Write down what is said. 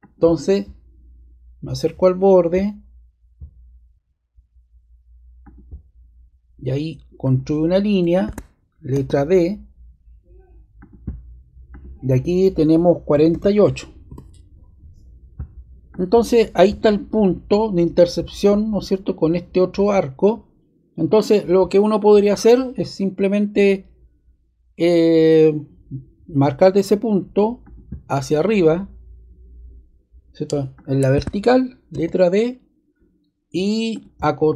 Entonces me acerco al borde y ahí construyo una línea, letra D. De aquí tenemos 48. Entonces ahí está el punto de intersección, ¿no es cierto?, con este otro arco. Entonces lo que uno podría hacer es simplemente marcar de ese punto hacia arriba, ¿cierto?, en la vertical, letra D, y acotar